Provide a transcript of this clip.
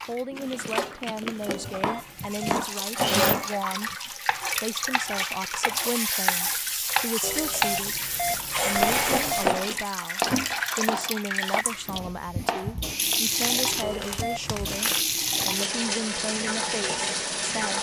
Holding in his left hand the nosegay, and in his right hand the wand, placed himself opposite Gwynplaine, who was still seated, and made him a low bow. Then, assuming another solemn attitude, he turned his head over his shoulder, and looking Gwynplaine in the face, said,